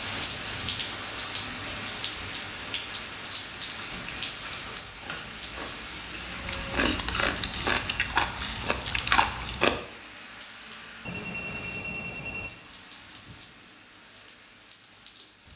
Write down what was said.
(no speech)